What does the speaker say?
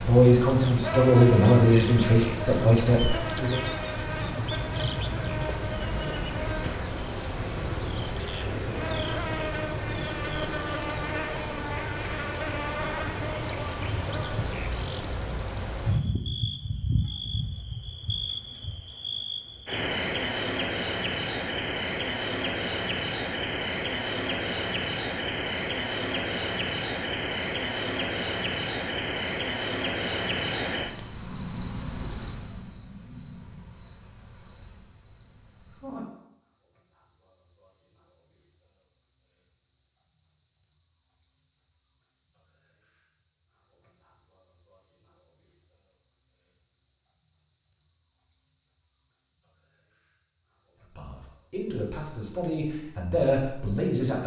Boys concept struggle with another has been traced step by step through the into a passive study, and there blazes at